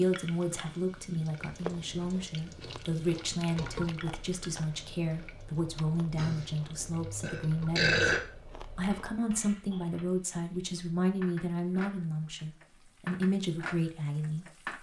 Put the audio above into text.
Fields and woods have looked to me like our English longshore, the rich land tilled with just as much care, the woods rolling down the gentle slopes of the green meadows. I have come on something by the roadside which has reminded me that I am not in Loamshire, an image of a great agony.